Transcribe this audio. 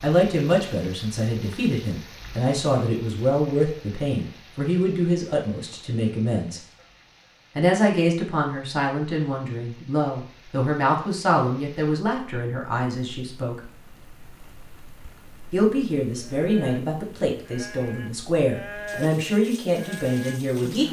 I liked him much better since I had defeated him, and I saw that it was well worth the pain, for he would do his utmost to make amends. And as I gazed upon her, silent and wondering, lo, though her mouth was solemn, yet there was laughter in her eyes as she spoke. You'll be here this very night about the plate they stole in the square, and I'm sure you can't do better than hear what he